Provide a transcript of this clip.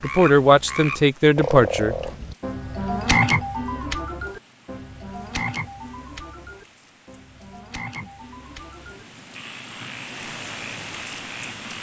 The porter watched them take their departure.